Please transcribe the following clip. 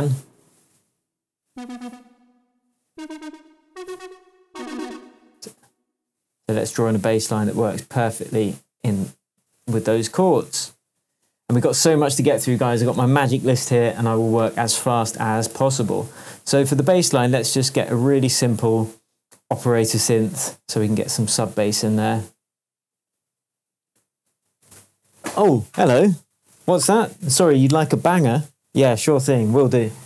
So let's draw in a bass line that works perfectly with those chords. And we've got so much to get through, guys. I've got my magic list here and I will work as fast as possible. So for the bass line, let's just get a really simple operator synth so we can get some sub bass in there. Oh, hello. What's that? Sorry, you'd like a banger? Yeah, sure thing, will do.